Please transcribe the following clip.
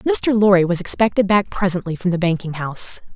Mr. Lorry was expected back presently from the banking house.